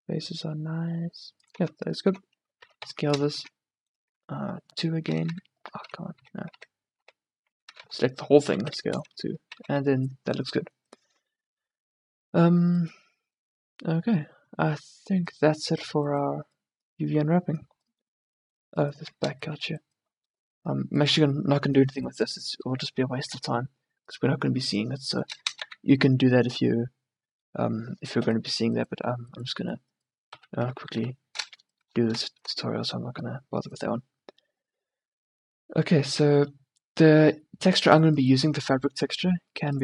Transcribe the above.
Faces are nice. Yeah, that's good. Scale this 2 again. Oh, come on. No. Select the whole thing, scale 2. And then that looks good. Okay. I think that's it for our UV unwrapping. Oh, this back gotcha. I'm actually not going to do anything with this. It will just be a waste of time because we're not going to be seeing it. So you can do that if you're going to be seeing that. But I'm just going to quickly do this tutorial, so I'm not going to bother with that one. Okay, so the texture I'm going to be using, the fabric texture, can be